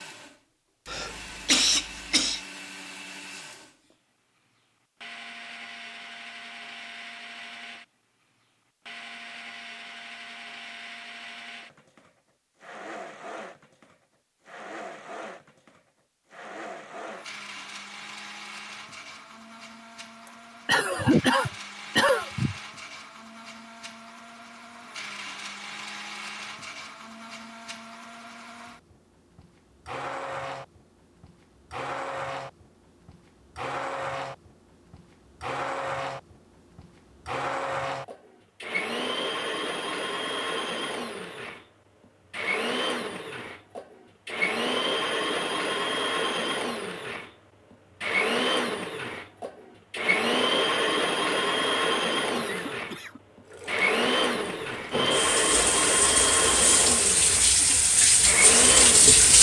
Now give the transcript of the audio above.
(no speech)